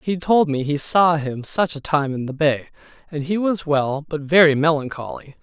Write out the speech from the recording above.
He told me he saw him such a time in the bay, and he was well, but very melancholy.